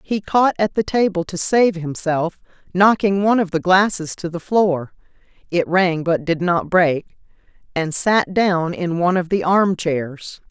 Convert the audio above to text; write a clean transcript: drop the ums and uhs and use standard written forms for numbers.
He caught at the table to save himself, knocking one of the glasses to the floor. It rang but did not break, and sat down in one of the armchairs.